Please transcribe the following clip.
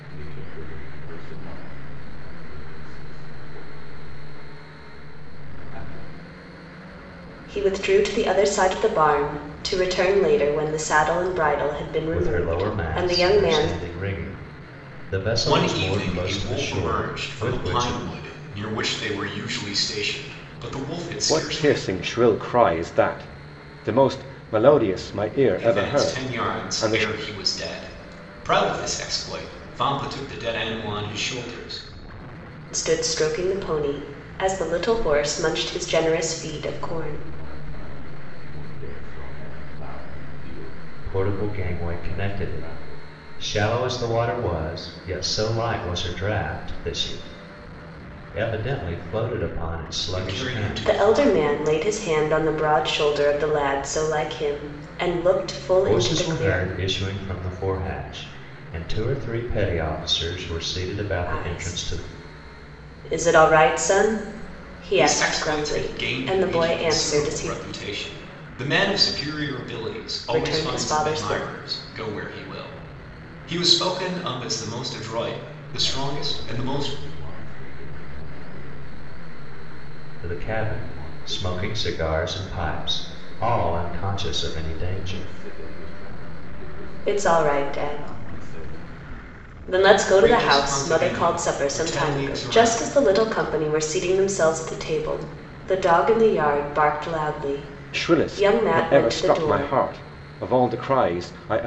He withdrew to the other side of the barn, to return later when the saddle and bridle had been removed, with her lower mast and the young man rigging. The vessel was moored close to the shore, with pine wood, near which they were usually stationed, but the wolf had scarcely... What piercing, shrill cry is that? The most melodious my ear ever heard. 10 yards, and ere he was dead. Proud of this exploit, Vampa took the dead animal on his shoulders. Stood stroking the pony, as the little horse munched his generous feed of corn. Portable gangway connected it. Shallow as the water was, yet so light was her draft that she evidently floated upon its sluggish current. The elder man laid his hand on the broad shoulder of the lad so like him, and looked full into the clear. Horses were heard issuing from the forehatch, and 2 or 3 petty officers were seated about the entrance to the... Is it all right, son? He asked grumpily, and the boy answered as he... The man of superior abilities always finds some admirers, go where he will. He was spoken of as the most adroit, the strongest, and the most... To the cabin, smoking cigars and pipes, all unconscious of any danger. It's all right, Dad. Then let's go to the house. Mother called supper some time ago. Just as the little company were seating themselves at the table, the dog in the yard barked loudly. Shrillest that ever struck my heart. Of all the cries I